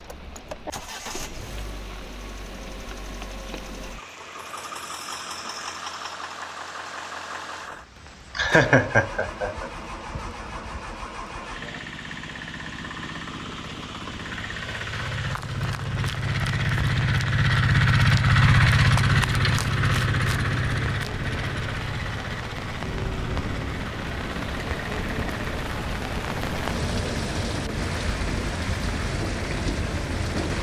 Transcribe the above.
(no speech)